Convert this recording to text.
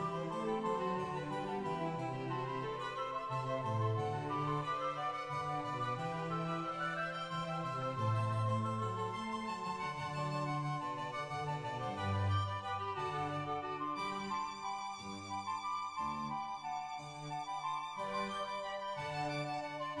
(no speech)